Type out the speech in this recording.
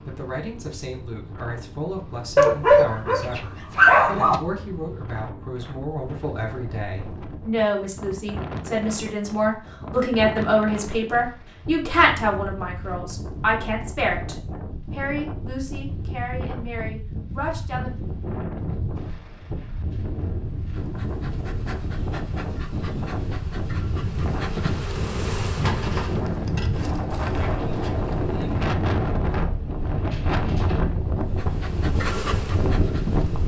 But the writings of St. Luke are as full of blessing and power as ever, and what he wrote about grows more wonderful every day. "No, Miss Lucy," said Mr. Dinsmore, looking at them over his paper, "you can't have one of my curls. I can't spare it." Harry, Lucy, Carrie, and Mary rushed down the